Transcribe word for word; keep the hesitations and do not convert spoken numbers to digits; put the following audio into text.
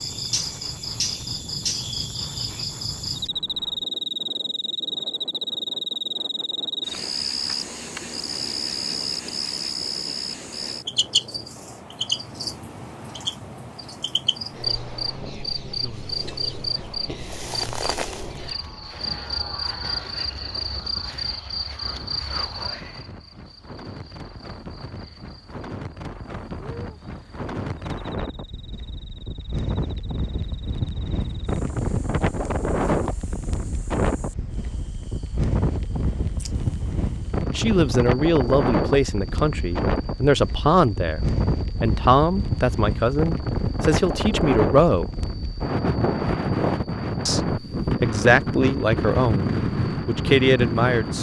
She lives in a real lovely place in the country, and there's a pond there. And Tom, that's my cousin, says he'll teach me to row. Exactly like her own, which Katie had admired